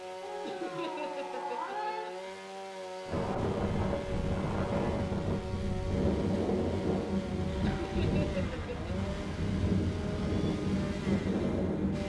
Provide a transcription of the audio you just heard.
(no speech)